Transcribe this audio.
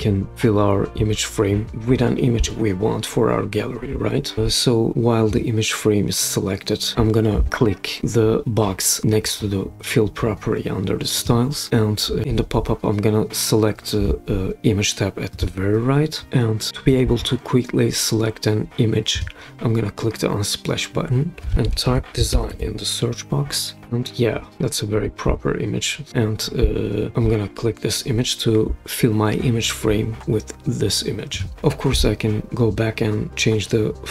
can fill our image frame with an image we want for our gallery, right? So while the image frame is selected, I'm gonna click the box next to the fill property under the styles, and in the pop-up I'm gonna select the image tab at the very right, and to be able to quickly select an image, I'm gonna click the Unsplash button and type design in the search box. And yeah, that's a very proper image, and I'm gonna click this image to fill my image frame with this image. Of course, I can go back and change the